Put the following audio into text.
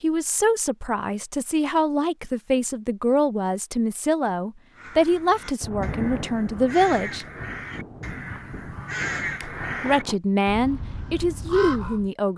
He was so surprised to see how like the face of the girl was to Masilo that he left his work and returned to the village. "Wretched man, it is you whom the ogre